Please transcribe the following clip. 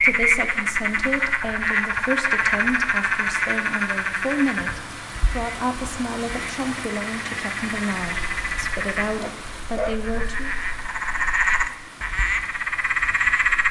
To this I consented, and in the first attempt, after staying only 4 minutes, brought up a small little chunk belonging to Captain Bernard, spit it out, but they were too